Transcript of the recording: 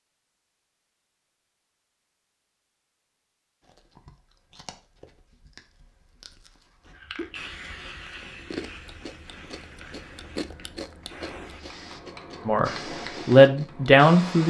More lead down through